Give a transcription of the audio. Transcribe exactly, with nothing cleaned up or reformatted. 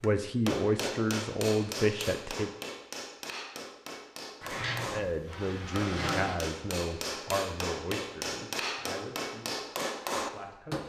Was he Oyster's old fish that take head? No dream has no are no oysters. Last coast.